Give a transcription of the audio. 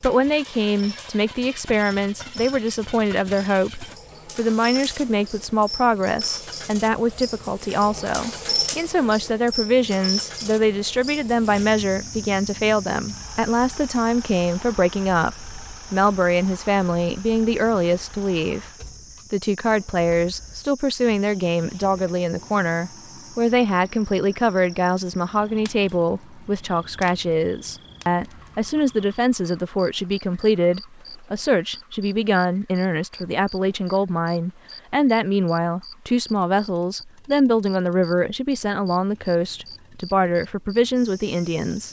But when they came to make the experiments, they were disappointed of their hope, for the miners could make but small progress, and that with difficulty also, insomuch that their provisions, though they distributed them by measure, began to fail them. At last the time came for breaking up, Melbury and his family being the earliest to leave, the 2 card players still pursuing their game doggedly in the corner, where they had completely covered Giles's mahogany table with chalk scratches. As soon as the defenses of the fort should be completed, a search should be begun in earnest for the Appalachian gold mine, and that meanwhile 2 small vessels, then building on the river, should be sent along the coast to barter for provisions with the Indians.